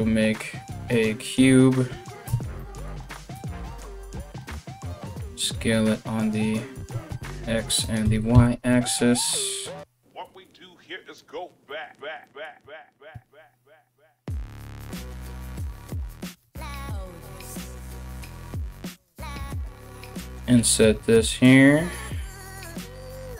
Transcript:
make a cube, scale it on the X and the Y axis. What we do here is go back. And set this here.